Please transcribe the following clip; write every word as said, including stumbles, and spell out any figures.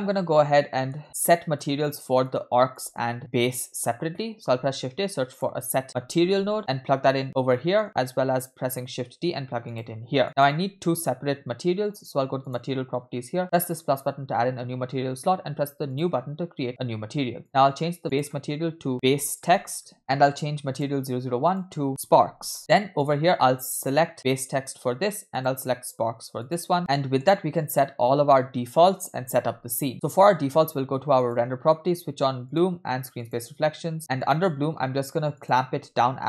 I'm going to go ahead and set materials for the orcs and base separately. So I'll press Shift A, search for a set material node and plug that in over here, as well as pressing Shift D and plugging it in here. Now I need two separate materials. So I'll go to the material properties here, press this plus button to add in a new material slot and press the new button to create a new material. Now I'll change the base material to base text and I'll change material zero zero one to sparks. Then over here, I'll select base text for this and I'll select sparks for this one. And with that, we can set all of our defaults and set up the scene. So for our defaults, we'll go to our render properties, switch on bloom and screen space reflections. And under bloom, I'm just going to clamp it down